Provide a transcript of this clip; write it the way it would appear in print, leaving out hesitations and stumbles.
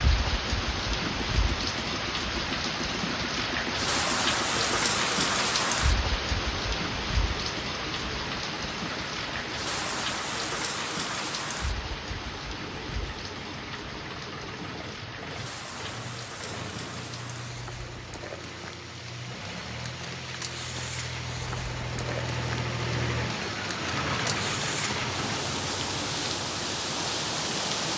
(no speech)